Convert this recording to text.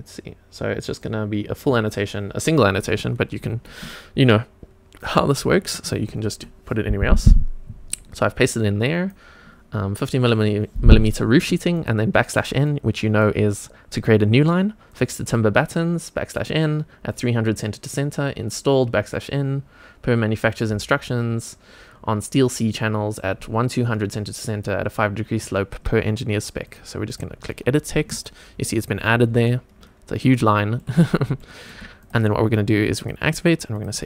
Let's see. So it's just going to be a full annotation, a single annotation, but you can, you know how this works, so you can just put it anywhere else. So I've pasted in there 50mm roof sheeting, and then \n, which you know is to create a new line. Fix the timber battens, \n, at 300 center to center, installed \n, per manufacturer's instructions, on steel C channels at 1/200 center to center at a 5-degree slope per engineer's spec. So we're just going to click edit text. You see it's been added there. It's a huge line. And then what we're going to do is we're going to activate, and we're going to say